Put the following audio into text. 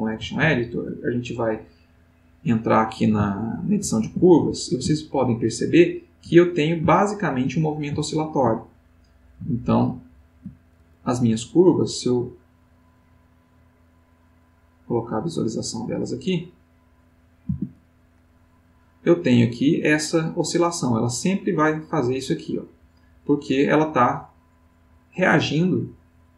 Action Editor, a gente vai entrar aqui na edição de curvas e vocês podem perceber que eu tenho basicamente um movimento oscilatório. Então, as minhas curvas, se eu colocar a visualização delas aqui, eu tenho aqui essa oscilação. Ela sempre vai fazer isso aqui, ó, porque ela está reagindo